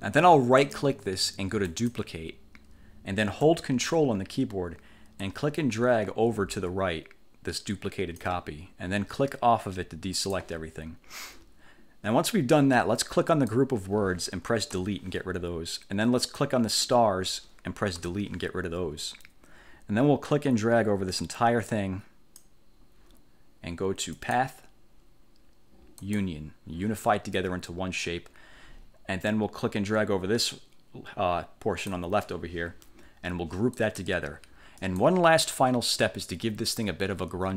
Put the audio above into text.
And then I'll right click this and go to duplicate, and then hold Control on the keyboard and click and drag over to the right this duplicated copy, and then click off of it to deselect everything. Now once we've done that, let's click on the group of words and press delete and get rid of those. And then let's click on the stars and press delete and get rid of those. And then we'll click and drag over this entire thing and go to Path, Union, unify it together into one shape. And then we'll click and drag over this portion on the left over here, and we'll group that together. And one last final step is to give this thing a bit of a grunge